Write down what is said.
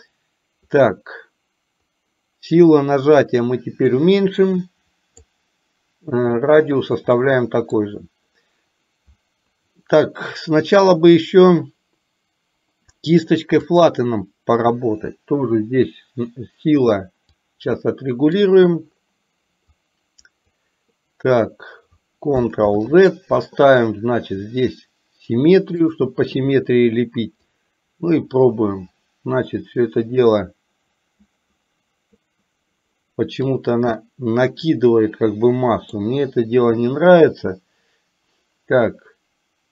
Так, сила нажатия мы теперь уменьшим. Радиус оставляем такой же. Так, сначала бы еще кисточкой флаттеном поработать. Тоже здесь сила. Сейчас отрегулируем. Так, Ctrl-Z. Поставим, значит, здесь симметрию, чтобы по симметрии лепить. Ну и пробуем. Значит, все это дело почему-то она накидывает как бы массу. Мне это дело не нравится. Так,